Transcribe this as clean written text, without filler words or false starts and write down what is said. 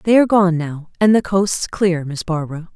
They are gone now, and the coast's clear, Miss Barbara.